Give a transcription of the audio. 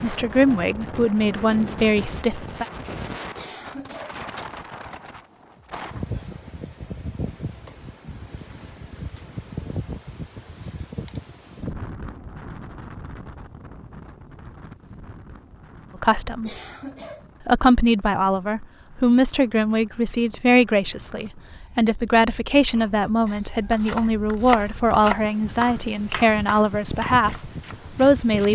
Mr. Grimwig, who had made one very stiff bow. Custom, accompanied by Oliver, whom Mr. Grimwig received very graciously, and if the gratification of that moment had been the only reward for all her anxiety and care in Oliver's behalf, Rose Maylie